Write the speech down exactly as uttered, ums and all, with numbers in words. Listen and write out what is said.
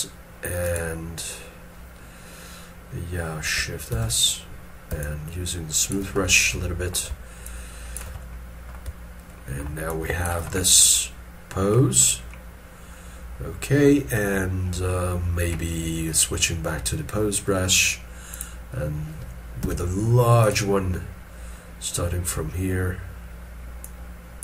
and yeah, Shift S, and using the smooth brush a little bit. And now we have this pose. Okay, and uh, maybe switching back to the pose brush, and with a large one starting from here.